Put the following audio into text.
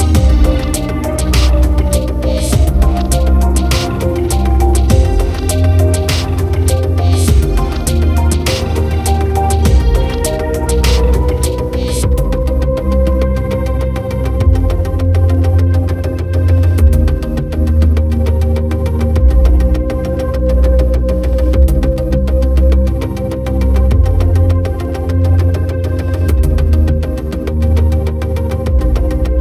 (no speech)